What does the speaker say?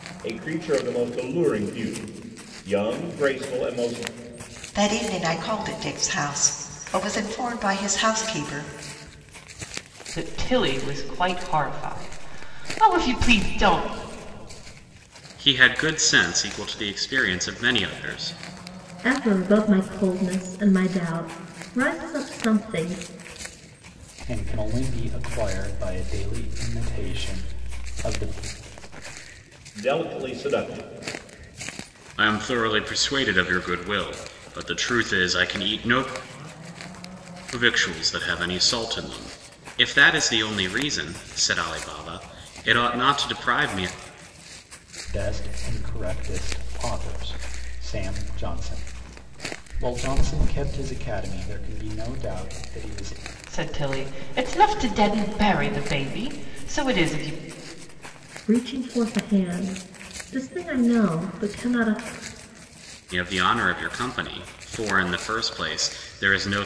a creature of the most alluring beauty, young, graceful, and most... That evening I called at Dick's house, but was informed by his housekeeper that Tilly was quite horrified. Oh, if you please don't. He had good sense equal to the experience of many others. Ever above my coldness and my doubt rises up something, and can only be acquired by a daily imitation of the delicately seductive. I am thoroughly persuaded of your goodwill, but the truth is I can eat no victuals that have any salt in them. If that is the only reason, said Ali Baba, it ought not to deprive me of best and correctest authors, Sam Johnson. While Johnson kept his academy, there can be no doubt that he was... Said Tilly, it's enough to dead and bury the baby. So it is if you... Reaching forth a hand, this thing I know, but cannot... You have the honor of your company, for in the first place, there is no